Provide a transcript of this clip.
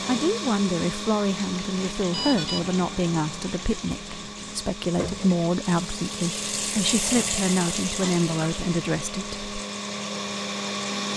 I do wonder if Florrie Hamilton will feel hurt over not being asked to the picnic, speculated Maud absently, as she slipped her note into an envelope and addressed it.